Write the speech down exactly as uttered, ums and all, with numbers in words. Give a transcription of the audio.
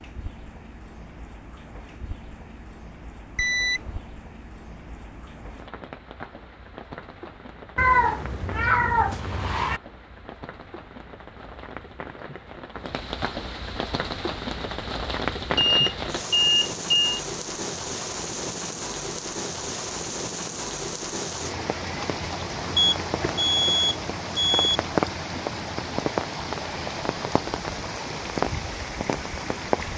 (no speech)